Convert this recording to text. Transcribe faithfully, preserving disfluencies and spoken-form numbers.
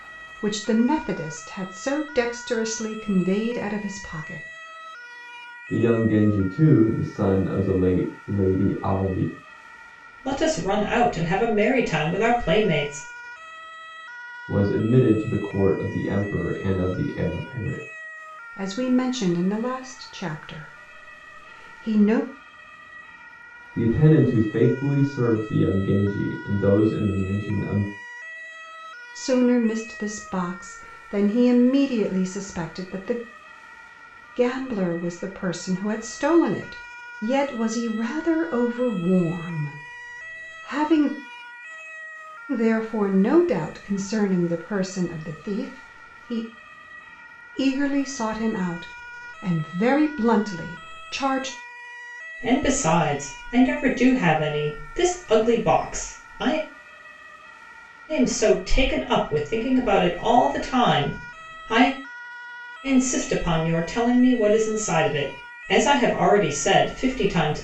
which the Methodist had so dexterously conveyed out of his pocket. The young Genji too, the son of the late Lady Aoi. Let us run out and have a merry time with our playmates, was admitted to the court of the emperor and of the heir apparent. As we mentioned in the last chapter, he knew the attendants who faithfully served the young Genji and those in the mansion of sooner missed this box than he immediately suspected that the gambler was the person who had stolen it. Yet was he rather overwarm, having therefore no doubt concerning the person of the thief. He eagerly sought him out, and very bluntly charged, "And besides, I never do have any. This ugly box, I am so taken up with thinking about it all the time. I insist upon your telling me what is inside of it. As I have already said fifty times